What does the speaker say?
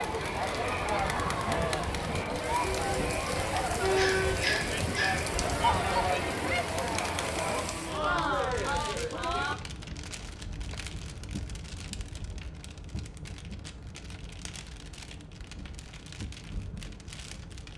(no speech)